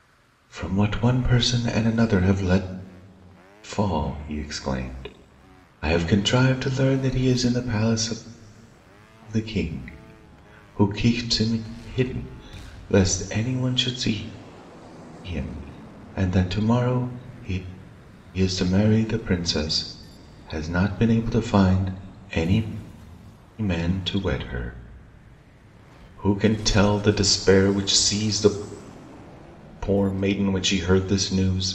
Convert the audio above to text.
"From what one person and another have let fall," he exclaimed, "I have contrived to learn that he is in the palace of the king, who keeps him hidden lest anyone should see him, and that tomorrow he is to marry the princess, has not been able to find any man to wed her. Who can tell the despair which seized the poor maiden when she heard this news?